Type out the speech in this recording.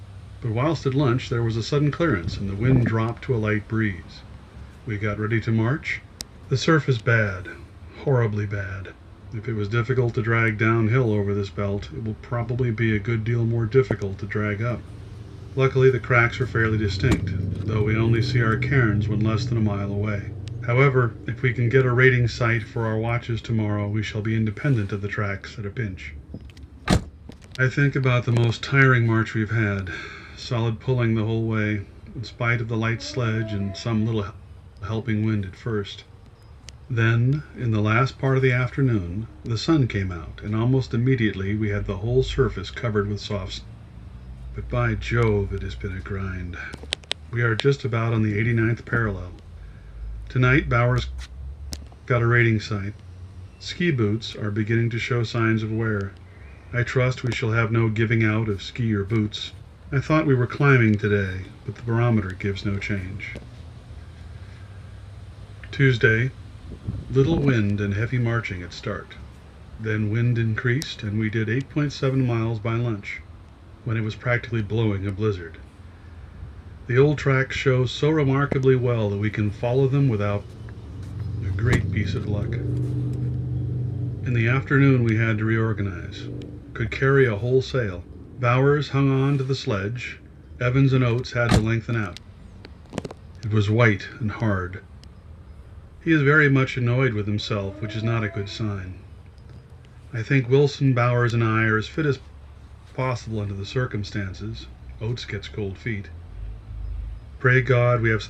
But whilst at lunch there was a sudden clearance and the wind dropped to a light breeze. We got ready to march. The surf is bad, horribly bad. If it was difficult to drag downhill over this belt, it will probably be a good deal more difficult to drag up. Luckily the cracks are fairly distinct, though we only see our cairns when less than a mile away. However, if we can get a rating sight for our watches tomorrow, we shall be independent of the tracks at a pinch. I think about the most tiring march we've had. Solid pulling the whole way, in spite of the light sledge and some little helping wind at first. Then, in the last part of the afternoon, the sun came out, and almost immediately we had the whole surface covered with soft snow. But by Jove, it has been a grind. We are just about on the 89th parallel. Tonight, Bowers got a rating sight. Ski boots are beginning to show signs of wear. I trust we shall have no giving out of ski or boots. I thought we were climbing today, but the barometer gives no change. Tuesday, little wind and heavy marching at start. Then wind increased and we did 8.7 miles by lunch, when it was practically blowing a blizzard. The old tracks show so remarkably well that we can follow them without a great piece of luck. In the afternoon we had to reorganize. Could carry a whole sail. Bowers hung on to the sledge. Evans and Oates had to lengthen out. It was white and hard. He is very much annoyed with himself, which is not a good sign. I think Wilson, Bowers, and I are as fit as possible under the circumstances. Oates gets cold feet. Pray God we have